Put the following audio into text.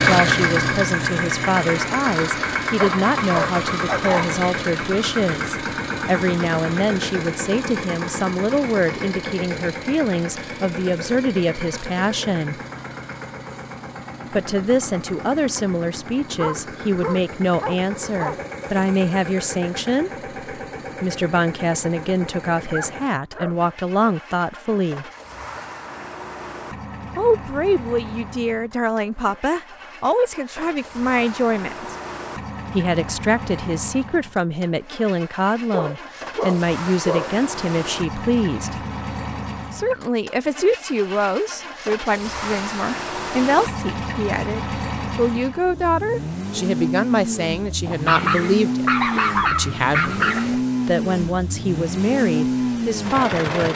While she was present to his father's eyes, he did not know how to declare his altered wishes. Every now and then she would say to him some little word indicating her feelings of the absurdity of his passion; but to this and to other similar speeches he would make no answer. "But I may have your sanction?" Mr. Boncassen again took off his hat and walked along thoughtfully. "Oh, bravely, you dear, darling papa, always contriving for my enjoyment." He had extracted his secret from him at Killancodlem, and might use it against him if she pleased. "Certainly, if it suits you, Rose," replied Mr. Dinsmore. "And Elsie," he added, "will you go, daughter?" She had begun by saying that she had not believed it, but she had believed it. That when once he was married, his father would